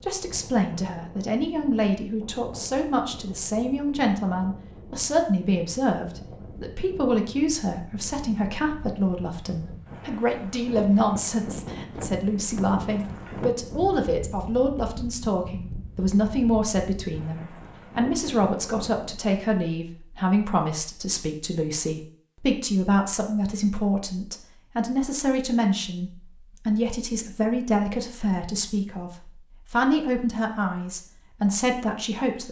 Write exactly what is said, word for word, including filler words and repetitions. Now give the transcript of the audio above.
Just explain to her that any young lady who talks so much to the same young gentleman must certainly be observed, but that people will accuse her of setting her cap at Lord Lufton." "A great deal of nonsense," said Lucy, laughing. But all of it of Lord Lufton's talking. There was nothing more said between them, and Missus Robarts got up to take her leave, having promised to speak to Lucy. "Speak to you about something that is important, and necessary to mention, and yet it is a very delicate affair to speak of." Fanny opened her eyes, and said that she hoped that